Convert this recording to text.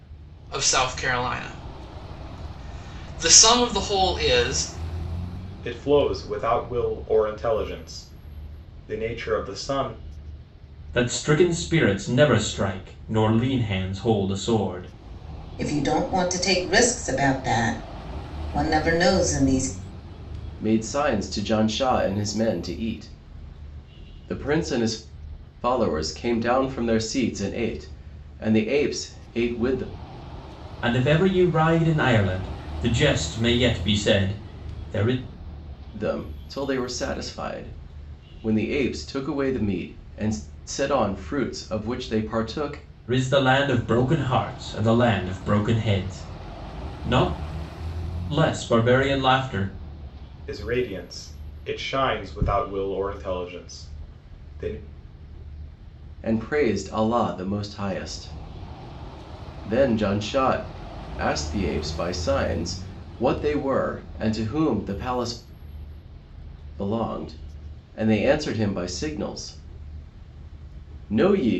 of South Carolina. The sum of the whole is, it flows without will or intelligence. The nature of the sun, that stricken spirits never strike, nor lean hands hold a sword. If you don't want to take risks about that, one never knows in these... Made signs to Janshah and his men to eat. The prince and his followers came down from their seats and ate, and the apes ate with them. And if ever you ride in Ireland, the jest may yet be said, there is them till they were satisfied, when the apes took away the meat and set on fruits of which they partook. There is the land of broken hearts and the land of broken heads. Not less barbarian laughter is radiance. It shines without will or intelligence. And praised Allah the Most Highest. Then Janshah asked the apes by signs what they were and to whom the palace belonged, and they answered him by signals. Know ye